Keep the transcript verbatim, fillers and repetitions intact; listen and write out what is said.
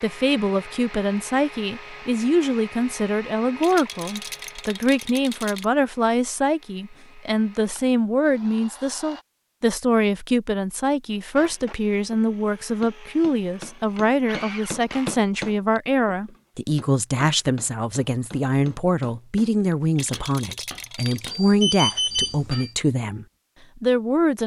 The fable of Cupid and Psyche is usually considered allegorical. The Greek name for a butterfly is Psyche, and the same word means the soul. The story of Cupid and Psyche first appears in the works of Apuleius, a writer of the second century of our era. The eagles dash themselves against the iron portal, beating their wings upon it, and imploring death to open it to them. Their words